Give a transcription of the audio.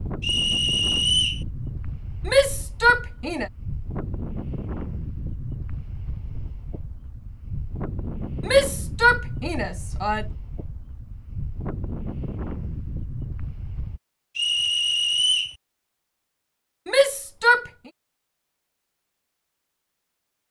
Mr. Penis. Mr. Penis.